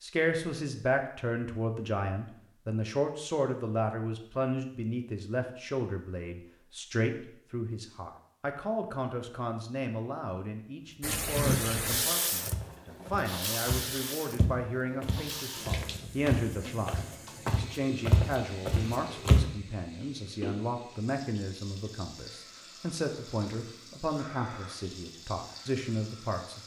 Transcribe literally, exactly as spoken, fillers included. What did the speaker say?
Scarce was his back turned toward the giant, than the short sword of the latter was plunged beneath his left shoulder blade, straight through his heart. I called Kantos Khan's name aloud in each new corridor and compartment. Finally, I was rewarded by hearing a faint response. He entered the fly, exchanging casual remarks with his companions as he unlocked the mechanism of the compass and set the pointer upon the capital city of Tar, position of the parts of